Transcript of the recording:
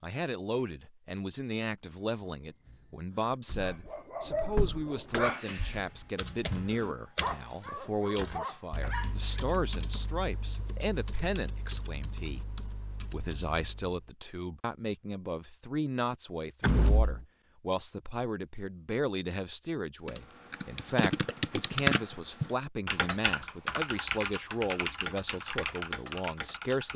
I had it loaded and was in the act of leveling it when Bob said, "Suppose we was to let them chaps get a bit nearer, Al, before we opens fire." "The stars and stripes, and a pennant!" exclaimed he, with his eye still at the tube, not making above 3 knots way through the water, whilst the pirate appeared barely to have steerage way. In fact, his canvas was flapping to the mast with every sluggish roll which the vessel took over the long, scarcely